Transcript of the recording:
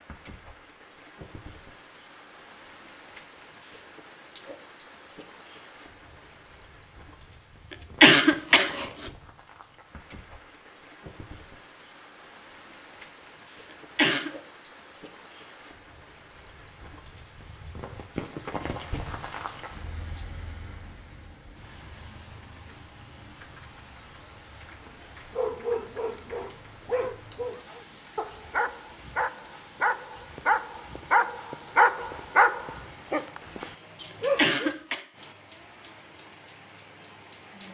(no speech)